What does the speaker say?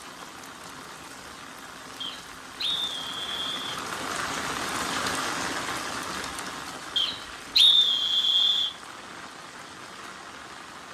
(no speech)